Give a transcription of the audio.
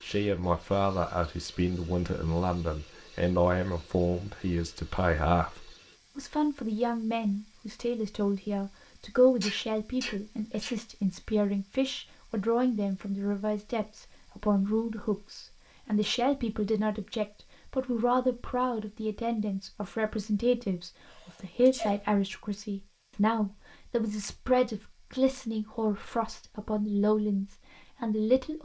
She and my father are to spend the winter in London, and I am informed he is to pay half. It was fun for the young men, whose tale is told here, to go with the Shell people and assist in spearing fish or drawing them from the river's depths upon rude hooks, and the Shell people did not object, but were rather proud of the attendance of representatives of the hillside aristocracy. Now there was a spread of glistening hoar frost upon the lowlands, and the little